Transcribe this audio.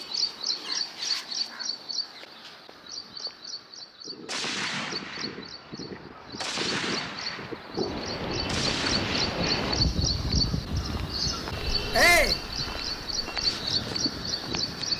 (no speech)